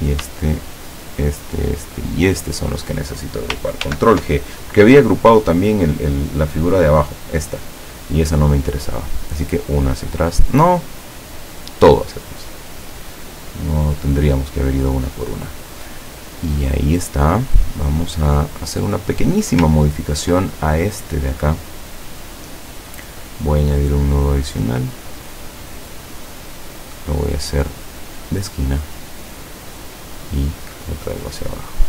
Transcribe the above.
y este son los que necesito agrupar. Control G, que había agrupado también la figura de abajo, esta, y esa no me interesaba, así que una hacia atrás, no, todo hacia atrás, no tendríamos que haber ido una por una. Y ahí está. Vamos a hacer una pequeñísima modificación a este de acá. Voy a añadir un nodo adicional, lo voy a hacer de esquina y lo traigo hacia abajo.